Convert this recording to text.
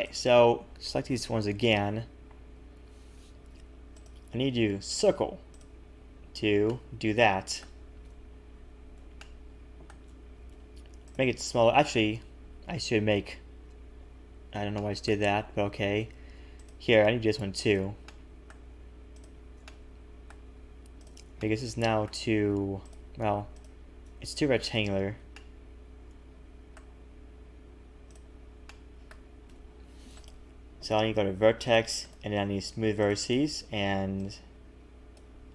Okay, so select these ones again. I need you to circle to do that. Make it smaller. Actually, I should make, I don't know why I just did that, but okay. Here, I need this one too. I guess it's now too, well, it's too rectangular. So I need to go to vertex, and then I need smooth vertices, and